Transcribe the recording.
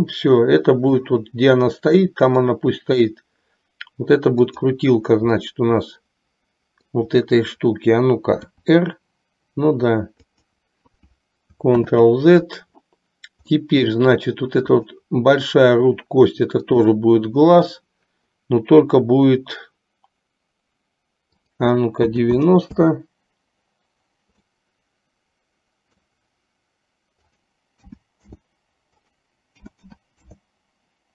Все, это будет вот где она стоит, там она пусть стоит. Вот это будет крутилка, значит, у нас вот этой штуки. А ну-ка, R. Ну да. Ctrl-Z. Теперь, значит, вот эта вот большая root кость, это тоже будет глаз. Но только будет... А ну-ка, 90.